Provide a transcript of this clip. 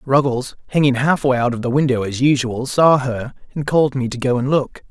Ruggles, hanging halfway out of the window as usual, saw her and called me to go and look.